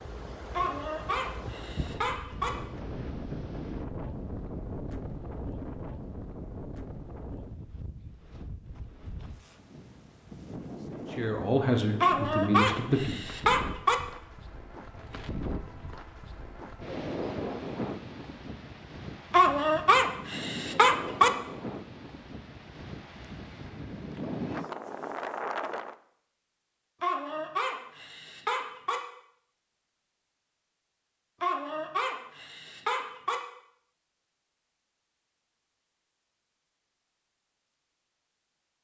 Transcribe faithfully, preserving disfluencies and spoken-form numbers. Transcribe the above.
Share all hazards with the meanest of the few.